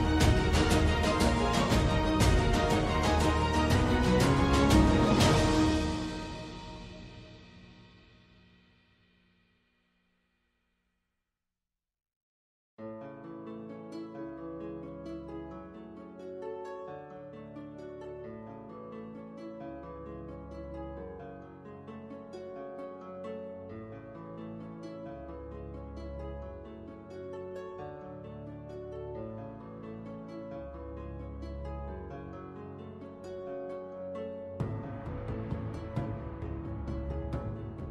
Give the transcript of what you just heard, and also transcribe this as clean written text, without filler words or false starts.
(no speech)